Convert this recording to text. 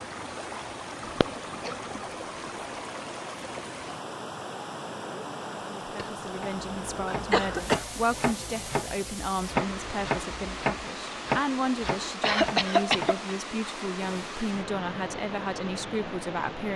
Purpose of avenging his father's murder, welcomed death with open arms when his purpose had been accomplished. Anne wondered as she drank in the music whether this beautiful young prima donna had ever had any scruples about appearing